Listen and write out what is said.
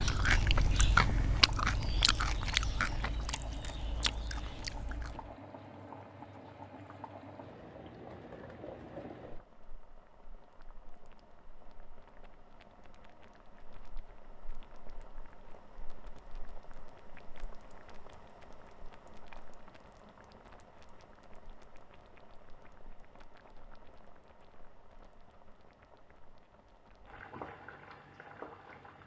(no speech)